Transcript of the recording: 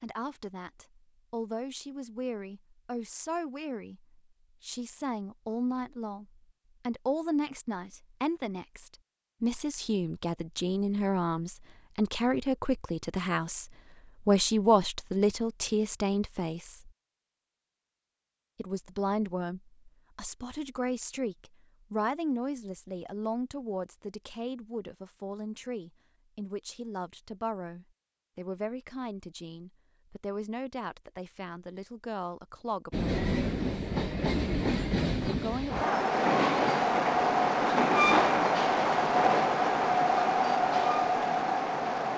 And after that, although she was weary, oh so weary, she sang all night long. And all the next night, and the next, Mrs. Hume gathered Jean in her arms and carried her quickly to the house, where she washed the little tear-stained face. It was the blindworm, a spotted grey streak, writhing noiselessly along towards the decayed wood of a fallen tree, in which he loved to burrow. They were very kind to Jean, but there was no doubt that they found the little girl a clog upon her feet. Going about